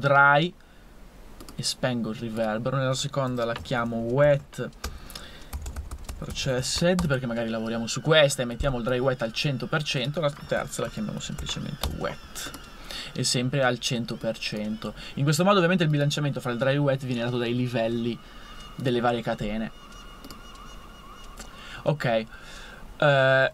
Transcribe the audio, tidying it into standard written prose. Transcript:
dry e spengo il riverbero. Nella seconda la chiamo wet process head perché magari lavoriamo su questa e mettiamo il dry wet al 100%, la terza la chiamiamo semplicemente wet e sempre al 100%. In questo modo ovviamente il bilanciamento fra il dry e il wet viene dato dai livelli delle varie catene. Ok,